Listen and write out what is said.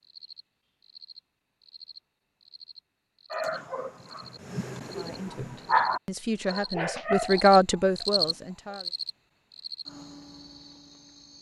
His future happiness with regard to both worlds entirely.